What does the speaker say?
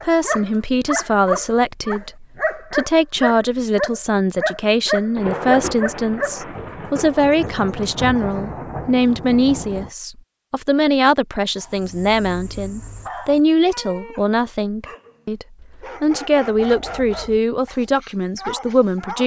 person whom Peter's father selected to take charge of his little son's education in the first instance was a very accomplished general named Menesius. Of the many other precious things in their mountain, they knew little or nothing, and together we looked through 2 or 3 documents which the woman produced.